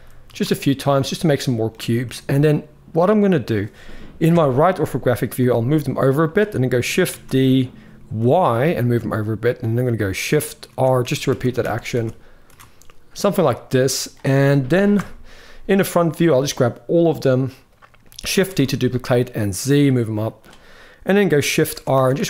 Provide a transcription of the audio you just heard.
just a few times just to make some more cubes. And then what I'm going to do, in my right orthographic view, I'll move them over a bit and then go Shift D, Y and move them over a bit. And then I'm going to go Shift R just to repeat that action. Something like this. And then in the front view, I'll just grab all of them, Shift D to duplicate and Z, move them up. And then go Shift R and just